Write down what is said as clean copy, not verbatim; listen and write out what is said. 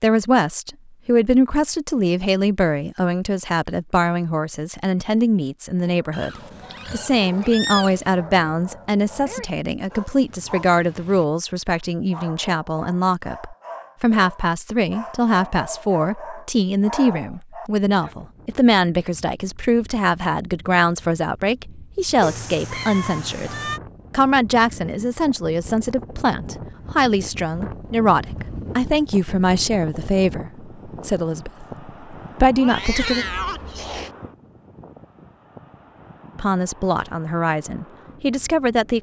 There was West, who had been requested to leave Haileybury owing to his habit of borrowing horses and attending meets in the neighborhood, the same being always out of bounds and necessitating a complete disregard of the rules respecting evening chapel and lockup. From 3:30 till 4:30, tea in the tea-room, with a novel. If the man Bickersdyke is proved to have had good grounds for his outbreak, he shall escape uncensured. Comrade Jackson is essentially a sensitive plant, highly strung, neurotic. "I thank you for my share of the favor," said Elizabeth, "but I do not particularly..." Upon this blot on the horizon, he discovered that the